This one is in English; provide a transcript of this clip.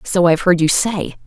So I've heard you say.